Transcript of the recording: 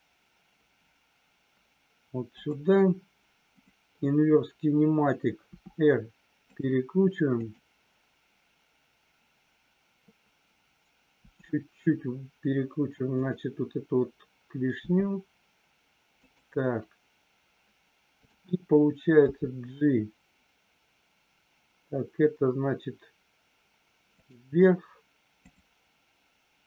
Вот сюда Inverse Kinematic R перекручиваем. Чуть-чуть перекручиваем, значит, вот эту вот клешню. Так. И получается G. Так, это значит вверх.